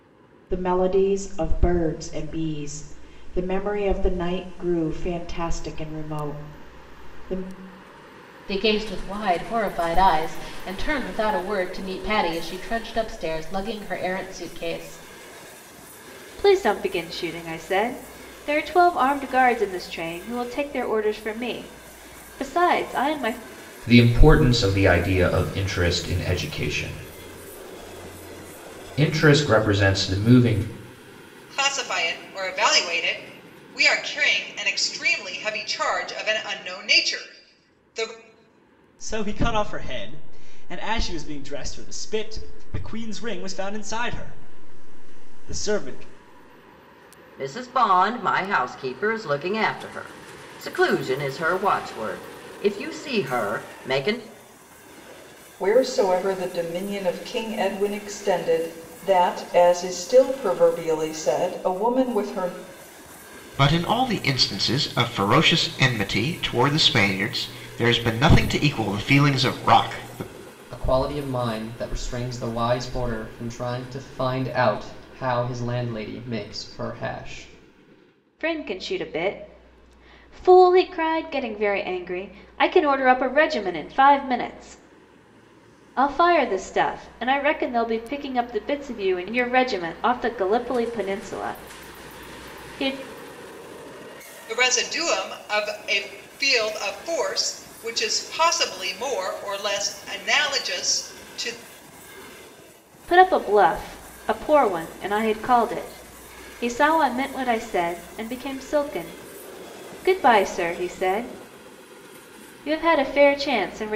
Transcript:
the melodies of birds and bees. The memory of the night grew fantastic and remote. They gazed with wide, horrified eyes, and turned without a word to meet Patty as she trudged upstairs, lugging her errant suitcase. "Please don't begin shooting," I said. "There are 12 armed guards in this train who will take their orders from me. Besides, I and my..." The importance of the idea of interest in education. Interest represents the moving... Classify it or evaluate it. We are carrying an extremely heavy charge of an unknown nature. So he cut off her head, and as she was being dressed for the spit, the Queen's ring was found inside her. The servant... Mrs. Bond, my housekeeper, is looking after her. Seclusion is her watchword. If you see her, make an... Wheresoever the dominion of King Edwin extended, that, as is still proverbially said, a woman with her... But in all the instances of ferocious enmity toward the Spaniards, there has been nothing to equal the feelings of Rock. A quality of mind that restrains the wise boarder from trying to find out how his landlady makes her hash. Friend can shoot a bit. "Fool," he cried, getting very angry. "I can order up a regiment in 5 minutes. I'll fire this stuff, and I reckon they'll be picking up the bits of you and your regiment off the Gallipoli Peninsula." The residuum of a field of force which is possibly more or less analogous to... Put up a bluff, a poor one, and I had called it. He saw I meant what I said, and became silken. "Goodbye, sir," he said. "You have had a fair chance, and